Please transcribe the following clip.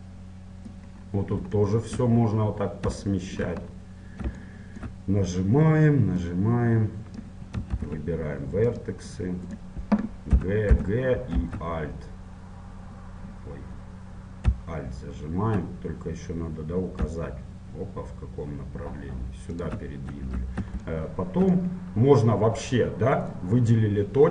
Вот тут тоже все можно вот так посмещать. Нажимаем, нажимаем, выбираем вертексы, G, G и Alt. Ой, Alt зажимаем, только еще надо указать, опа, в каком направлении. Сюда передвинули. Потом можно вообще, выделили точку.